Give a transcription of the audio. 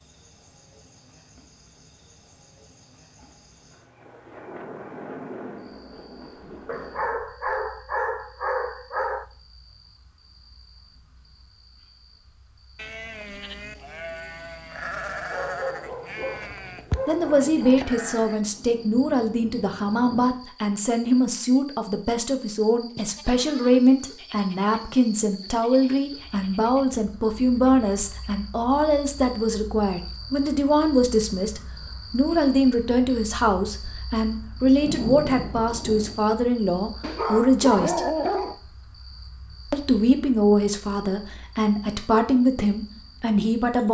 Then the wazir bade his servants take Nur al Din to the Hammam bath and send him a suit of the best of his own especial raiment, and napkins and towelry, and bowls and perfume burners, and all else that was required. When the Diwan was dismissed, Nur al Din returned to his house and related what had passed to his father in law, who rejoiced. He fell to weeping over his father and at parting with him, and he but a boy.